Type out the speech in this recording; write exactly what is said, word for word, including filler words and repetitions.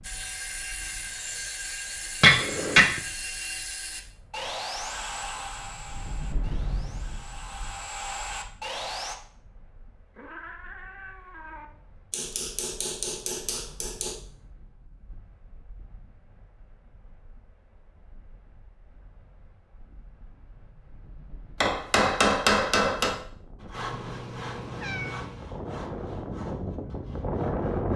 (no speech)